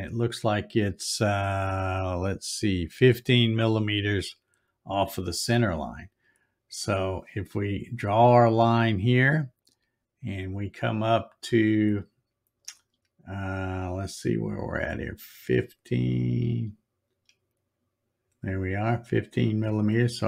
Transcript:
It looks like it's, let's see, 15 millimeters off of the center line. So if we draw our line here and we come up to, let's see where we're at here, 15, there we are, 15 millimeters. So